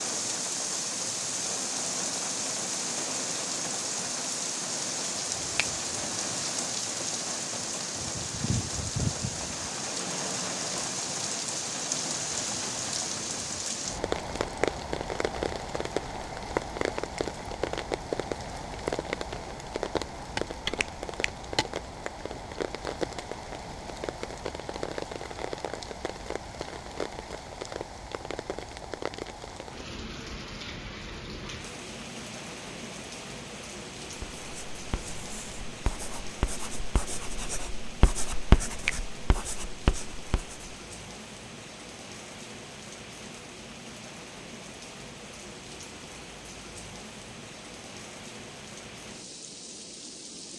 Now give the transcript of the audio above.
(no speech)